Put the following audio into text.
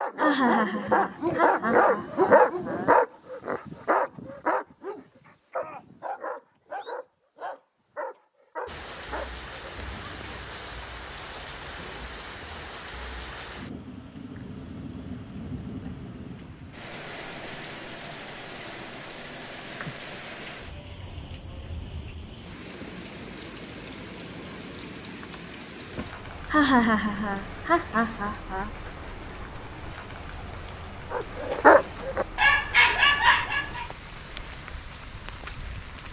(no speech)